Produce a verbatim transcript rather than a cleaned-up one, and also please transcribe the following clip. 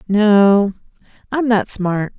No, I'm not smart.